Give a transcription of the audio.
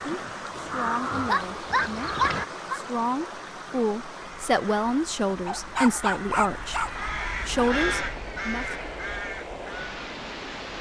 Strong and level. Neck, strong, full, set well on the shoulders, and slightly arched. Shoulders, muscular.